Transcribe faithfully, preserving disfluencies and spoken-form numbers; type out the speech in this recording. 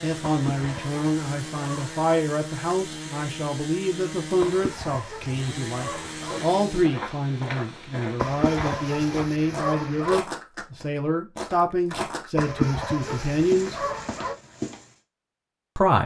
If on my return I find a fire at the house, I shall believe that the thunder itself came to life. All three climbed the bank and arrived at the angle made by the river. The sailor, stopping, said to his two companions, "Pry."